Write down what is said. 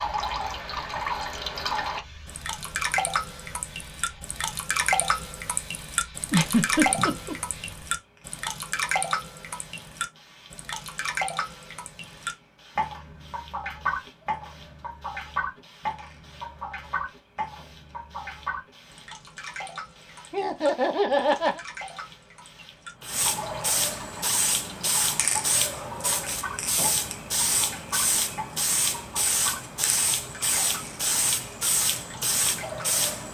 (no speech)